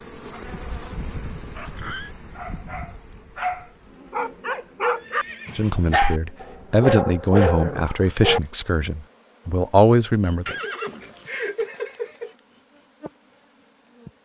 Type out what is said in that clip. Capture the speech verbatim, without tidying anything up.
A gentleman appeared, evidently going home after a fishing excursion. We'll always remember this.